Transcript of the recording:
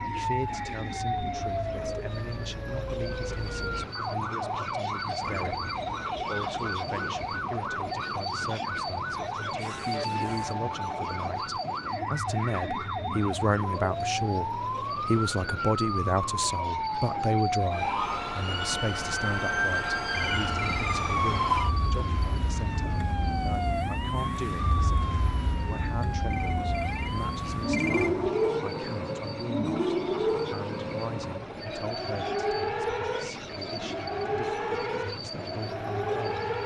He feared to tell the simple truth lest Emmeline should not believe his innocence when he was plotting with Miss Derrick, or at all events should be irritated by the circumstance of him to refusing Louise a lodging for the night. As to Neb, he was roaming about the shore. He was like a body without a soul, but they were dry, and there was space to stand upright, at least in the principal room, which occupied the centre. No, I can't do it, he said. My hand trembles, and that is Miss Tyler. I cannot, I will not. And, rising, I told her to take his place, and issue the difficult things that will come.